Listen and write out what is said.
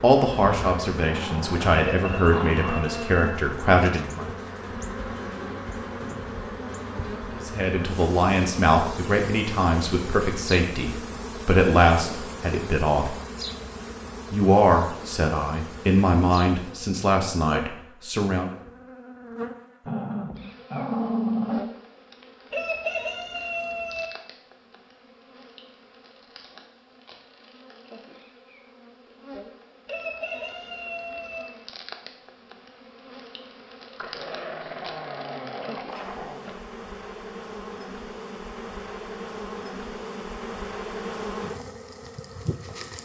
All the harsh observations which I had ever heard made upon his character crowded into his head until the lion's mouth could write many times with perfect safety, but at last had it bit off. "You are," said I, "in my mind, since last night, surrounded."